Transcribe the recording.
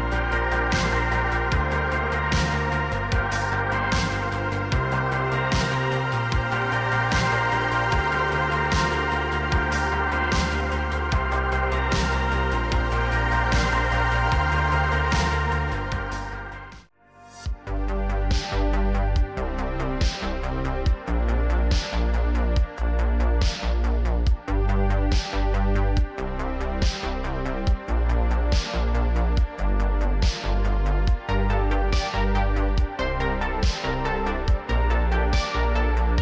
(no speech)